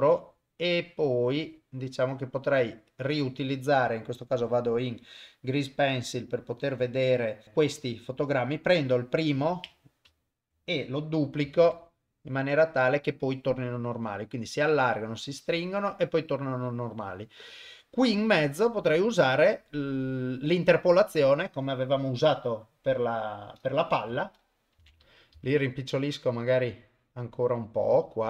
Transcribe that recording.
e poi diciamo che potrei riutilizzare, in questo caso vado in Grease Pencil per poter vedere questi fotogrammi, prendo il primo e lo duplico in maniera tale che poi tornino normali, quindi si allargano, si stringono e poi tornano normali. Qui in mezzo potrei usare l'interpolazione come avevamo usato per la palla, li rimpicciolisco magari ancora un po' qua,